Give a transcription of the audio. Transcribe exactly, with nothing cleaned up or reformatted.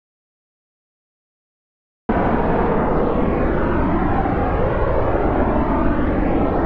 (no speech)